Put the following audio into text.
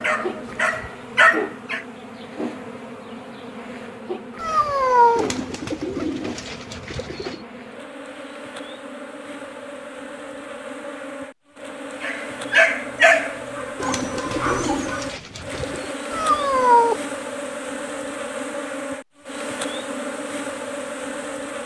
(no speech)